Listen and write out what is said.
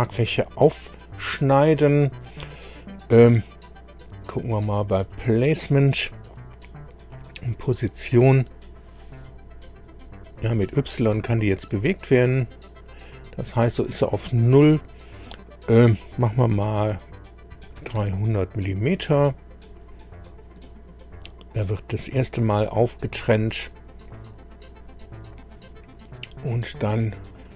Welche aufschneiden. Gucken wir mal bei Placement in Position. Ja, mit Y kann die jetzt bewegt werden. Das heißt, so ist sie auf 0. Machen wir mal 300 mm. Er wird das erste Mal aufgetrennt. Und dann